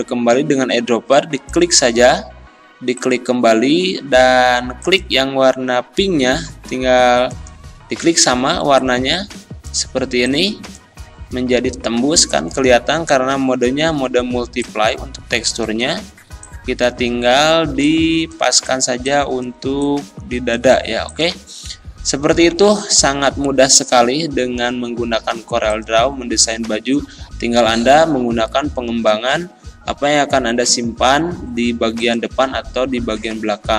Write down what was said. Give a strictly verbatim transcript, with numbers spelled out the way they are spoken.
kembali dengan eyedropper, diklik saja, diklik kembali dan klik yang warna pinknya, tinggal diklik sama warnanya seperti ini, menjadi tembus kan kelihatan karena modenya mode multiply untuk teksturnya. Kita tinggal dipaskan saja untuk di dada ya. Oke, seperti itu, sangat mudah sekali dengan menggunakan Corel Draw mendesain baju. Tinggal Anda menggunakan pengembangan apa yang akan Anda simpan di bagian depan atau di bagian belakang.